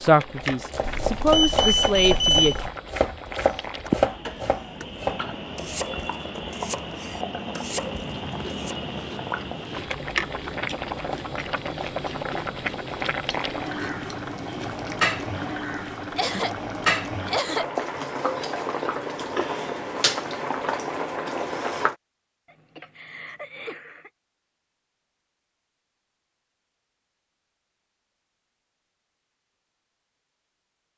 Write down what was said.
Socrates, suppose the slave to be a